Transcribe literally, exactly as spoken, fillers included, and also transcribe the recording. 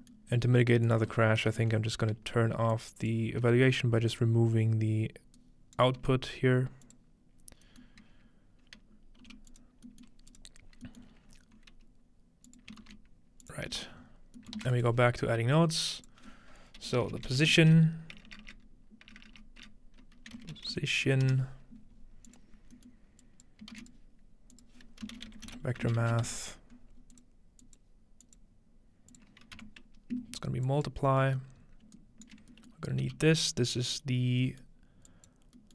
And to mitigate another crash, I think I'm just going to turn off the evaluation by just removing the output here. Right. And we go back to adding nodes. So the position, position, vector math. It's going to be multiply. We're going to need this. This is the